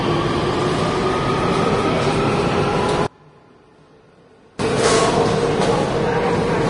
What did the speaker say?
(no speech)